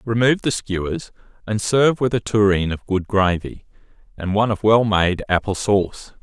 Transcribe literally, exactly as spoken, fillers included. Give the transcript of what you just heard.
Remove the skewers and serve with a tureen of good gravy and one of well-made apple sauce.